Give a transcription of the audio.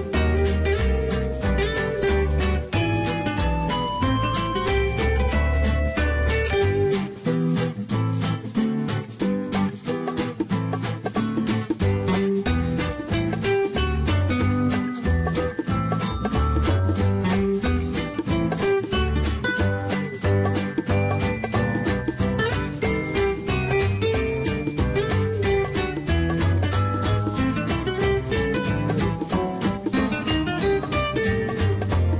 (no speech)